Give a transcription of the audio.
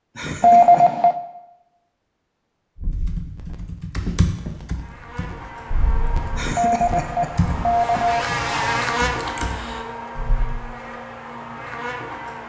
(no speech)